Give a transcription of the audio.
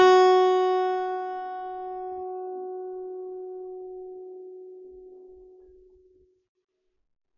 (no speech)